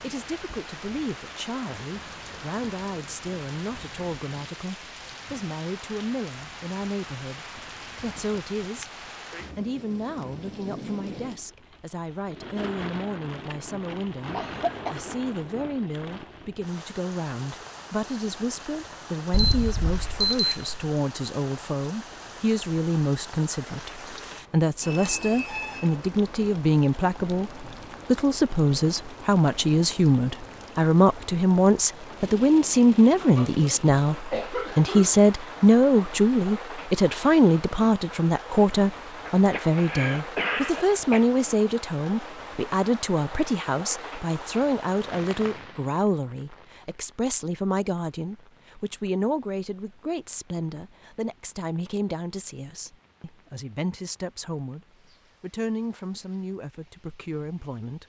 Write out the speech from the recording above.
It is difficult to believe that Charlie, round-eyed still and not at all grammatical, is married to a miller in our neighbourhood. Yet so it is. And even now, looking up from my desk as I write early in the morning at my summer window, I see the very mill beginning to go round. But it is whispered that when he is most ferocious towards his old foe, he is really most considerate, and that Celesta, in the dignity of being implacable, little supposes how much he is humoured. I remarked to him once that the wind seemed never in the east now, and he said, no, truly, it had finally departed from that quarter on that very day. With the first money we saved at home, we added to our pretty house by throwing out a little growlery, expressly for my guardian, which we inaugurated with great splendour the next time he came down to see us. As he bent his steps homeward, returning from some new effort to procure employment,